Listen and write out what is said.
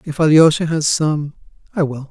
If Alyosha has some, I will.